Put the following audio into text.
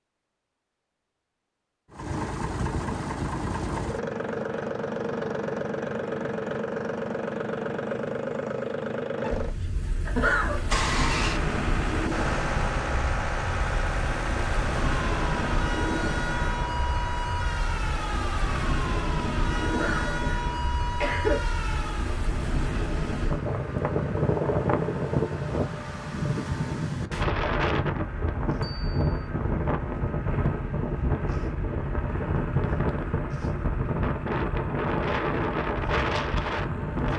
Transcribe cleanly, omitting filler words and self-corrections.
(no speech)